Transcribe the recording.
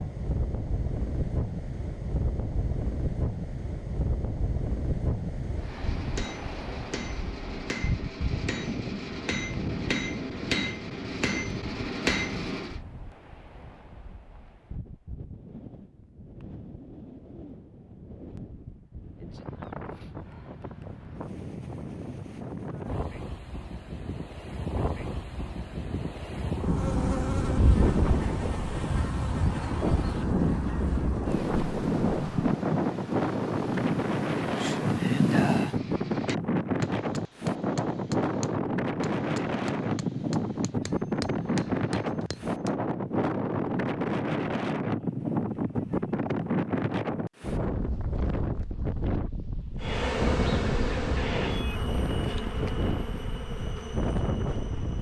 (no speech)